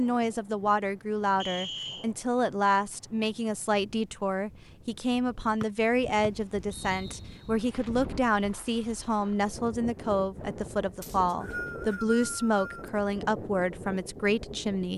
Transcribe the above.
The noise of the water grew louder, until at last, making a slight detour, he came upon the very edge of the descent, where he could look down and see his home nestled in the cove at the foot of the fall, the blue smoke curling upward from its great chimney.